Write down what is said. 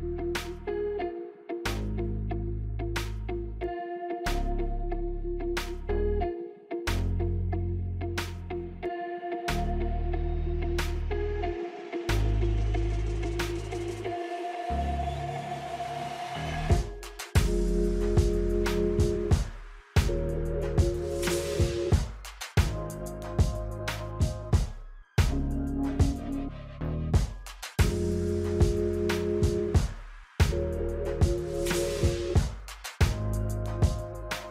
(no speech)